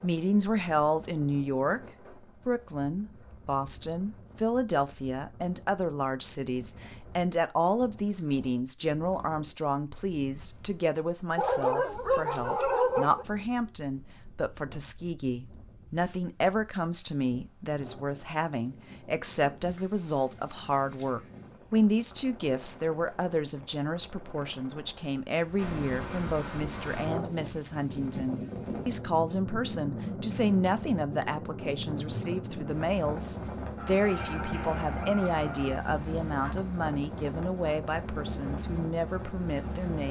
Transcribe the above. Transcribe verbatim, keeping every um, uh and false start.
Meetings were held in New York, Brooklyn, Boston, Philadelphia, and other large cities, and at all of these meetings General Armstrong pleased, together with myself, for help, not for Hampton, but for Tuskegee. Nothing ever comes to me that is worth having, except as the result of hard work. Between these two gifts there were others of generous proportions which came every year from both Mister and Missus Huntington. These calls in person, to say nothing of the applications received through the mails. Very few people have any idea of the amount of money given away by persons who never permit their names